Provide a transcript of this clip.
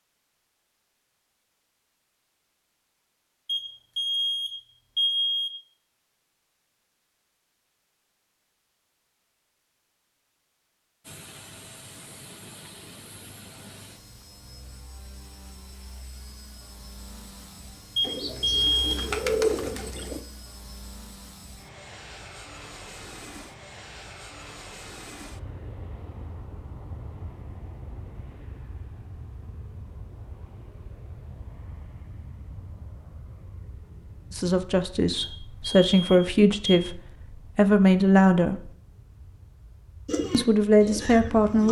Of justice, searching for a fugitive, ever made louder. This would have laid his fair partner